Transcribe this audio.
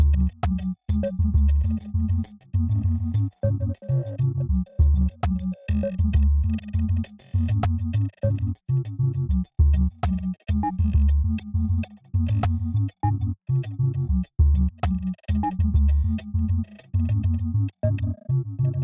(no speech)